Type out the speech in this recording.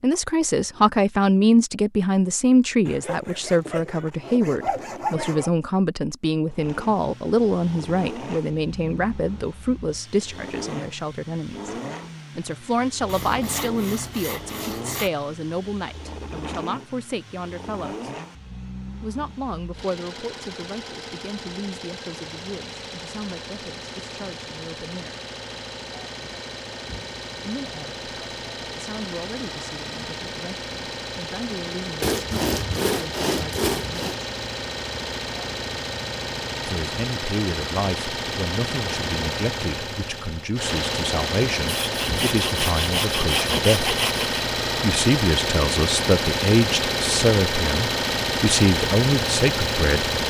In this crisis, Hawkeye found means to get behind the same tree as that which served for a cover to Hayward, most of his own combatants being within call, a little on his right, where they maintain rapid, though fruitless, discharges on their sheltered enemies. And Sir Florence shall abide still in this field, to keep it stale as a noble knight, and we shall not forsake yonder fellows. It was not long before the reports of the rifles began to lose the echoes of the woods, and to sound like weapons discharged in the open air. A minute later, the sounds were already proceeding in different directions, and gradually losing their speed. There is any period of life when nothing should be neglected which conduces to salvation, it is the time of approaching death. Eusebius tells us that the aged Serapion received only the sacred bread